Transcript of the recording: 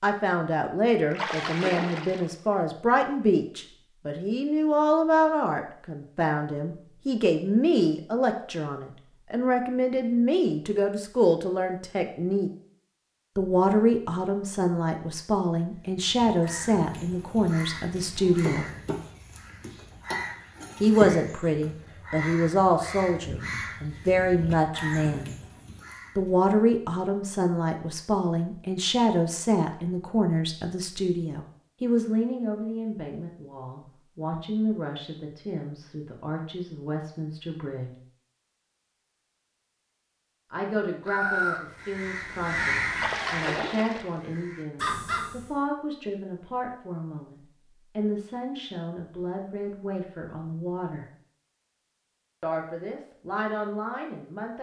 I found out later that the man had been as far as Brighton Beach, but he knew all about art, confound him. He gave me a lecture on it and recommended me to go to school to learn technique. The watery autumn sunlight was falling, and shadows sat in the corners of the studio. He wasn't pretty, but he was all soldier and very much man. The watery autumn sunlight was falling, and shadows sat in the corners of the studio. He was leaning over the embankment wall, watching the rush of the Thames through the arches of Westminster Bridge. I go to grapple with a serious crisis, and I shan't want any dinner. The fog was driven apart for a moment, and the sun shone a blood-red wafer on the water. Star for this, line on line, and month